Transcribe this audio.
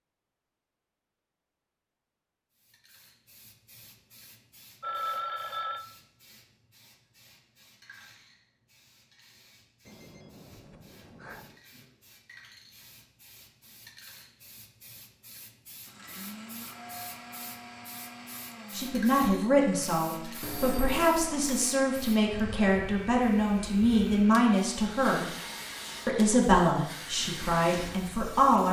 She could not have written so, but perhaps this has served to make her character better known to me than mine is to her. For Isabella, she cried, and for all